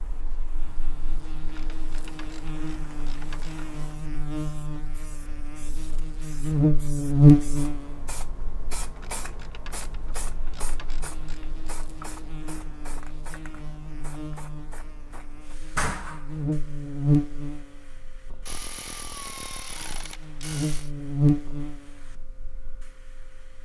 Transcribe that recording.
(no speech)